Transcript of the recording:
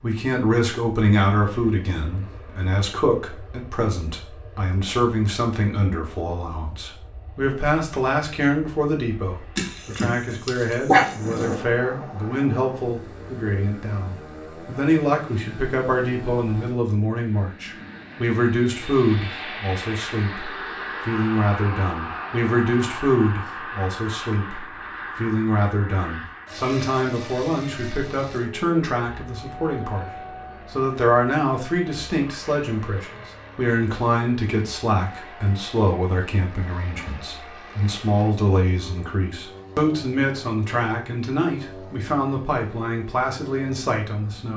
We can't risk opening out our food again, and as cook, at present, I am serving something under full allowance. We have passed the last cairn before the depot. The track is clear ahead, the weather fair, the wind helpful, the gradient down. With any luck, we should pick up our depot in the middle of the morning march. We have reduced food, also sleep, feeling rather done. We have reduced food, also sleep, feeling rather done. Sometime before lunch, we picked up the return track of the supporting party, so that there are now 3 distinct sledge impressions. We are inclined to get slack and slow with our camping arrangements, and small delays increase. Boots and mitts on the track, and tonight we found the pipe lying placidly in sight on the snow.